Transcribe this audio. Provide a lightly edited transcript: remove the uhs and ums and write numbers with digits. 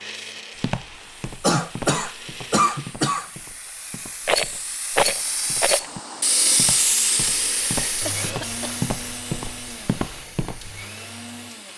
(no speech)